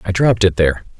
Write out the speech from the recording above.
I dropped it there.